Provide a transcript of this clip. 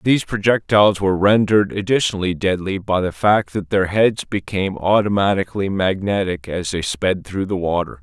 These projectiles were rendered additionally deadly by the fact that their heads became automatically magnetic as they sped through the water.